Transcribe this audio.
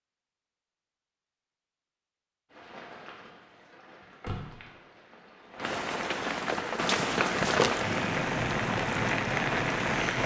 (no speech)